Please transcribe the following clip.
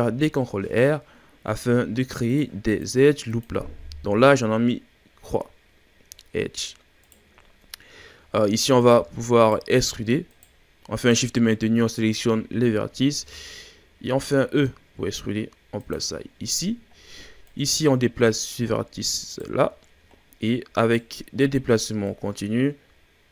décontrôler R afin de créer des edge loops là. Donc là, j'en ai mis croix. Edge. Ici, on va pouvoir extruder. On fait un shift maintenu, on sélectionne les vertices. Et on fait un E pour extruder. On place ça ici. Ici, on déplace ce vertice là. Et avec des déplacements continus,